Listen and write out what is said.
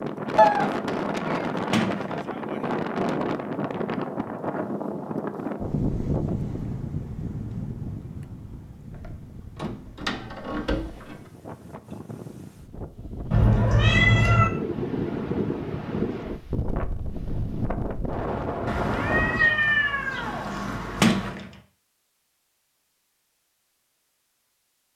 (no speech)